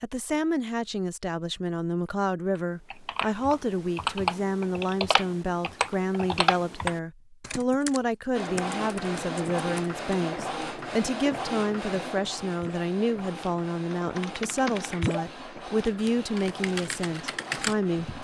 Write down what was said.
At the salmon hatching establishment on the McLeod River, I halted a week to examine the limestone belt grandly developed there, to learn what I could of the inhabitants of the river and its banks, and to give time for the fresh snow that I knew had fallen on the mountain to settle somewhat, with a view to making the ascent, climbing